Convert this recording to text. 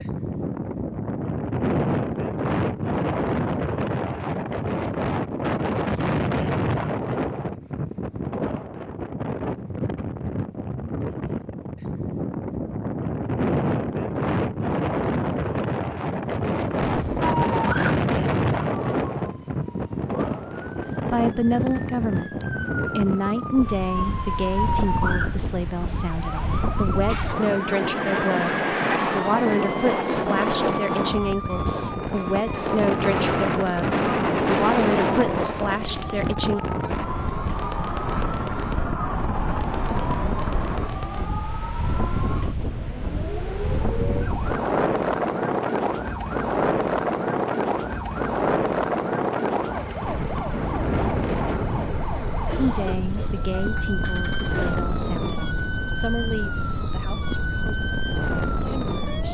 By a benevolent government, in night and day the gay tinkle of the sleigh bells sounded on it. The wet snow drenched their gloves. The water underfoot splashed their itching ankles. The wet snow drenched their gloves. The water underfoot splashed their itching ankles. Day, the gay tinkle of the sleigh bells sounded on it. Summer leaves, the houses were hopeless, temporary